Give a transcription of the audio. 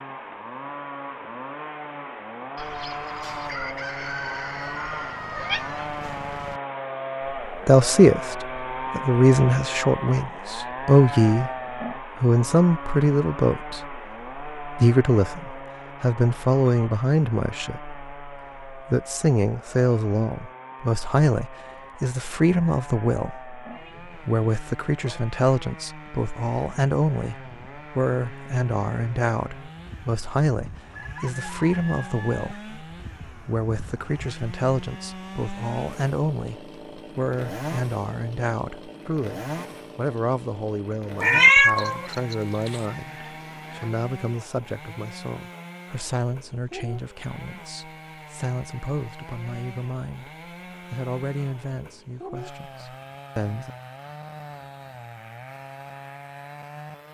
Thou seest that the reason has short wings, O ye, who in some pretty little boat, eager to listen, have been following behind my ship, that singing sails along. Most highly is the freedom of the will, wherewith the creatures of intelligence, both all and only, were and are endowed. Most highly is the freedom of the will, wherewith the creatures of intelligence, both all and only, were and are endowed. Truly, whatever of the holy realm I have power to treasure in my mind, shall now become the subject of my soul. Her silence and her change of countenance, silence imposed upon my eager mind, that had already in advance new questions. Then